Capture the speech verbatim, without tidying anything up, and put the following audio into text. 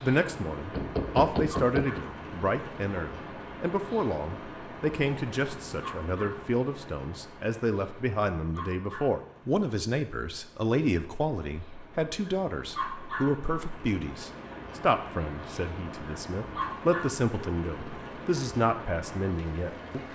The next morning, off they started again, bright and early, and before long they came to just such another field of stones as they left behind them the day before. One of his neighbors, a lady of quality, had two daughters, who were perfect beauties. "Stop, friend," said he to the smith, "let the simpleton go. This is not past mending yet."